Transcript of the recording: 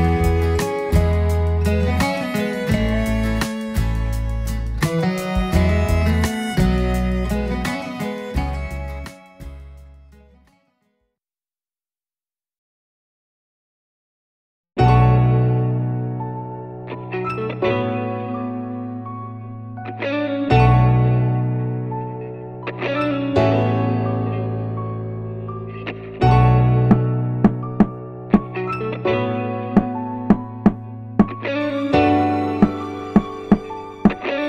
(no speech)